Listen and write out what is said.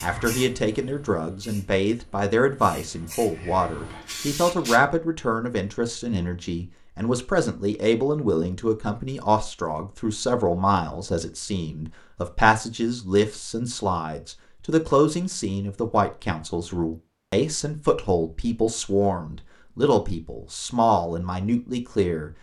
After he had taken their drugs and bathed by their advice in cold water, he felt a rapid return of interest and energy, and was presently able and willing to accompany Ostrog through several miles, as it seemed, of passages, lifts, and slides, to the closing scene of the White Council's rule. Base and foothold people swarmed, little people, small and minutely clear,